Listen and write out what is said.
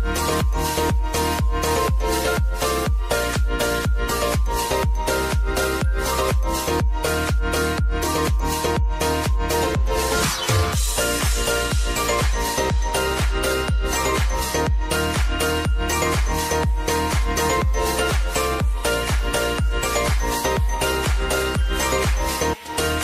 (no speech)